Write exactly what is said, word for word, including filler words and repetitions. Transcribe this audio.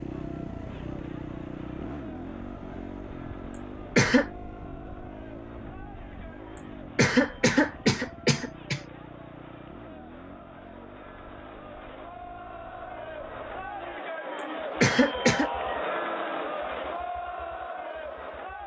(no speech)